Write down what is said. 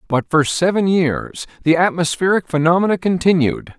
But for 7 years, the atmospheric phenomena continued.